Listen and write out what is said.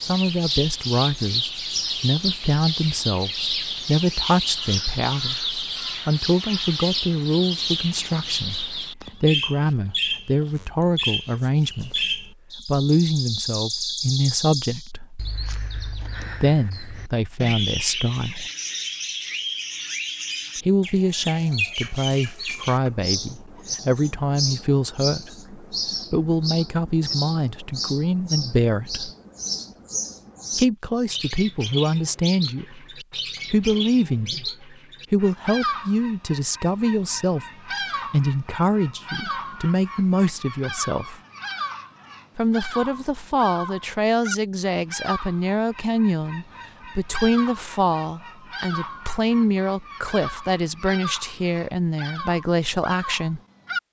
Some of our best writers never found themselves, never touched their powder, until they forgot their rules for construction, their grammar, their rhetorical arrangements, by losing themselves in their subject. Then they found their style. He will be ashamed to play crybaby every time he feels hurt, but will make up his mind to grin and bear it. Keep close to people who understand you, who believe in you, who will help you to discover yourself and encourage you to make the most of yourself. From the foot of the fall, the trail zigzags up a narrow canyon between the fall and a plain mural cliff that is burnished here and there by glacial action.